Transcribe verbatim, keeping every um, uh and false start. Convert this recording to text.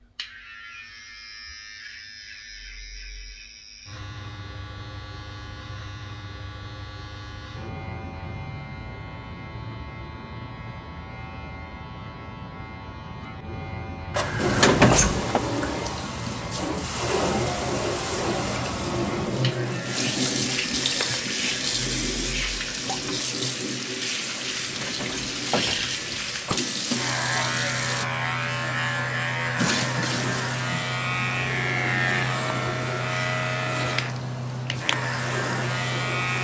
(no speech)